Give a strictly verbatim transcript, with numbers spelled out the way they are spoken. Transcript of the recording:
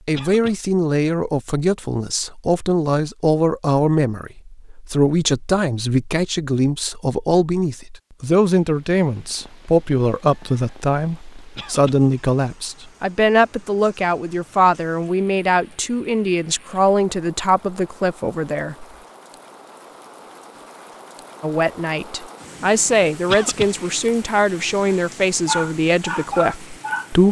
A very thin layer of forgetfulness often lies over our memory, through which at times we catch a glimpse of all beneath it. Those entertainments, popular up to that time, suddenly collapsed. I've been up at the lookout with your father, and we made out two Indians crawling to the top of the cliff over there. A wet night. I say, the Redskins were soon tired of showing their faces over the edge of the cliff.